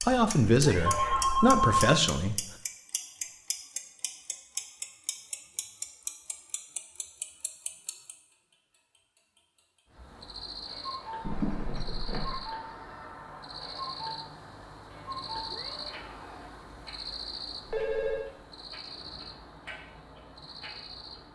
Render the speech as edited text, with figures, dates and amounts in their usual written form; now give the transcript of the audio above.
I often visit her, not professionally.